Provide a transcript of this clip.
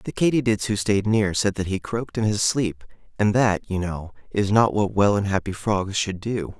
The katydids who stayed near said that he croaked in his sleep, and that, you know, is not what well and happy frogs should do.